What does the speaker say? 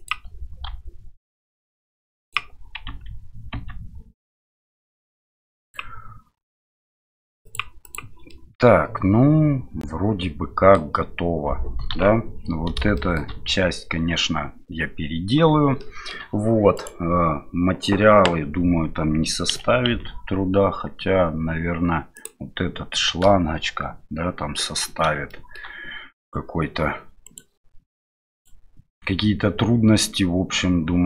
Так, ну, вроде бы как готово, да. Вот эта часть, конечно, я переделаю. Вот, материалы, думаю, там не составит труда, хотя, наверное, вот этот шлангочка, да, там составит какие-то трудности, в общем, думаю.